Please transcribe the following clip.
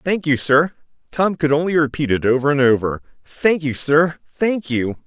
Thank you, sir. Tom could only repeat it over and over. Thank you, sir. Thank you.